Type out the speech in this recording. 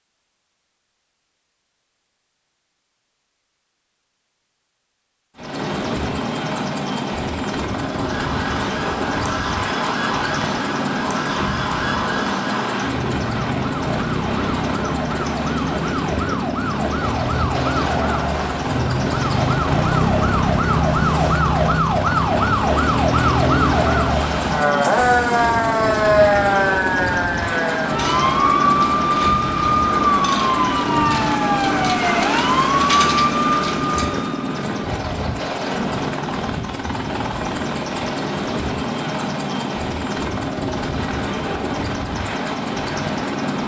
(no speech)